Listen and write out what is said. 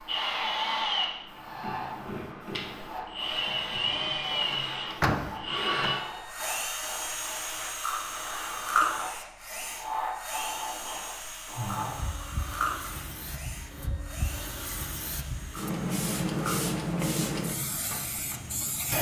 (no speech)